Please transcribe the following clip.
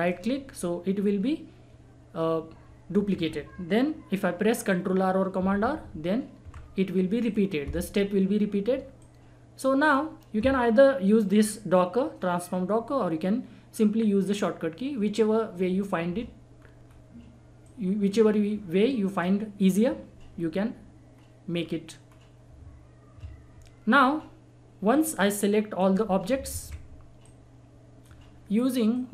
right click, so it will be duplicated. Then if I press Ctrl R or Command R, then it will be repeated, the step will be repeated. So now you can either use this Docker, transform Docker, or you can simply use the shortcut key, whichever way you find it, whichever way you find easier, you can make it. Now once I select all the objects using